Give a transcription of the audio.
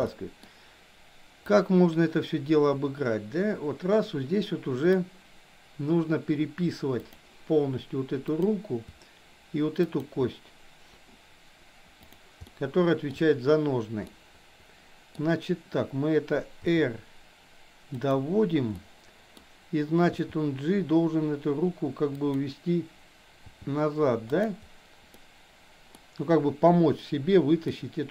Как можно это все дело обыграть, да? Вот раз, вот здесь вот уже нужно переписывать полностью вот эту руку и вот эту кость, которая отвечает за ножны. Значит так, мы это R доводим, и значит он G должен эту руку как бы увести назад, да? Ну как бы помочь себе вытащить эту